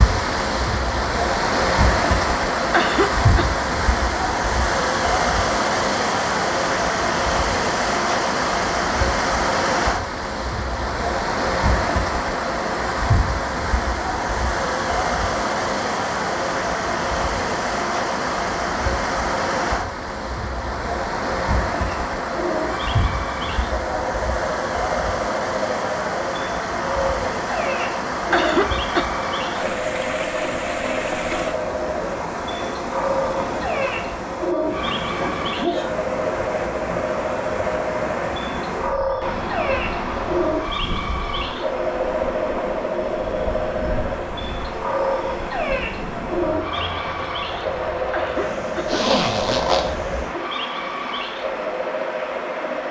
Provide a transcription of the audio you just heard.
(no speech)